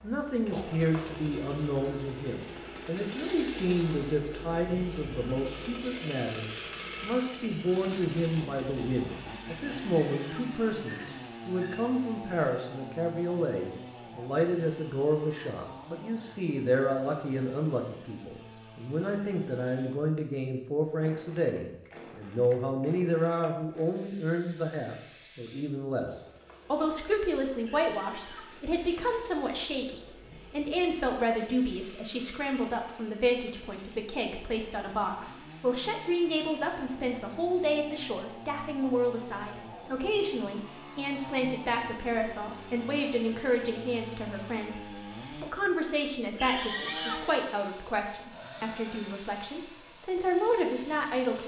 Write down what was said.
Nothing appeared to be unknown to him, and it really seemed as if tidings of the most secret matters must be borne to him by the wind. At this moment, 2 persons, who had come from Paris in a cabriolet, alighted at the door of the shop. But you see, there are lucky and unlucky people, and when I think that I am going to gain 4 francs a day, and know how many there are who only earn the half, or even less. Although scrupulously whitewashed, it had become somewhat shaky, and Anne felt rather dubious as she scrambled up from the vantage point of the keg placed on a box. We'll shut Green Gables up and spend the whole day at the shore, daffing the world aside. Occasionally, Anne slanted back her parasol and waved an encouraging hand to her friend. But conversation at that distance was quite out of the question, after due reflection, since our motive is not idle